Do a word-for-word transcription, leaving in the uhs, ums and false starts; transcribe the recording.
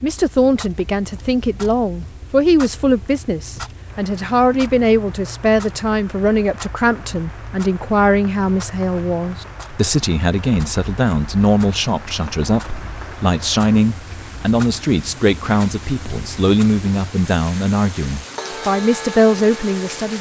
Mister Thornton began to think it long, for he was full of business, and had hardly been able to spare the time for running up to Crampton and inquiring how Miss Hale was. The city had again settled down to normal shop shutters up, lights shining, and on the streets great crowds of people slowly moving up and down and arguing. By Mister Bell's opening the study